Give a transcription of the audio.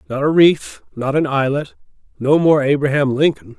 not a reef, not an islet, no more Abraham Lincoln.